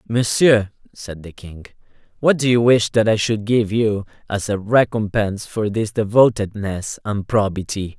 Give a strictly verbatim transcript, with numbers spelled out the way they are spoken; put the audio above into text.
"Monsieur," said the king, "what do you wish that I should give you as a recompense for this devotedness and probity?"